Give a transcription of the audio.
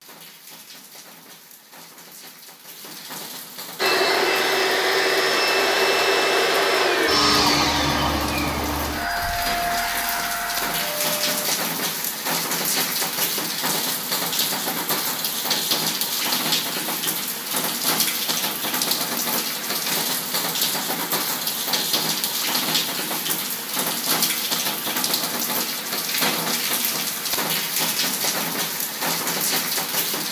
(no speech)